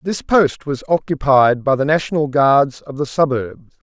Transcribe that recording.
This post was occupied by the National Guards of the suburbs.